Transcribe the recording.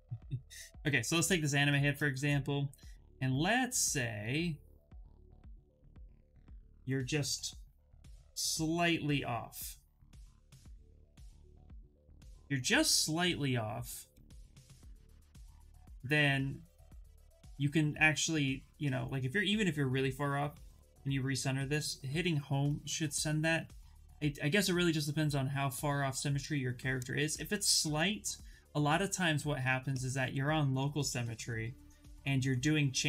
Okay, so let's take this anime head, for example, and let's say you're just slightly off. You're just slightly off, then you can actually, you know, like even if you're really far off and you recenter this, hitting home should send that. I guess it really just depends on how far off symmetry your character is. If it's slight, a lot of times what happens is that you're on local symmetry and you're doing